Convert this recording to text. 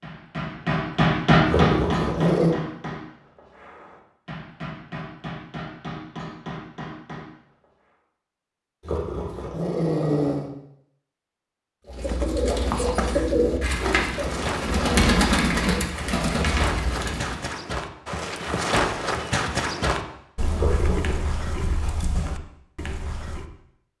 (no speech)